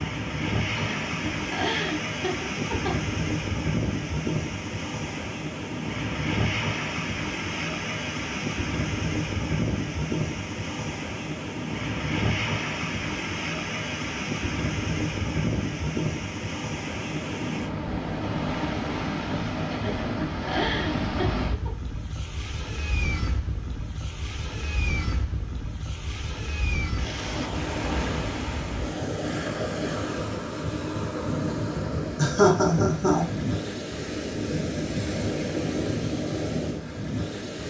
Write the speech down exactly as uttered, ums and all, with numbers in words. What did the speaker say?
(no speech)